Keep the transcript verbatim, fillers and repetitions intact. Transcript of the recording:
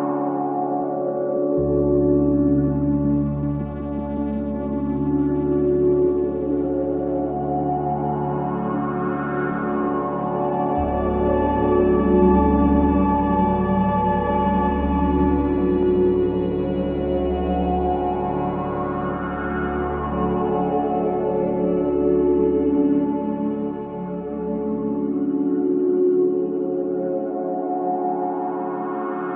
(no speech)